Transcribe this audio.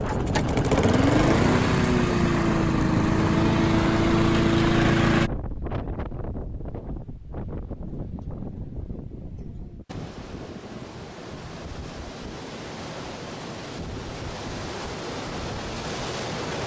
(no speech)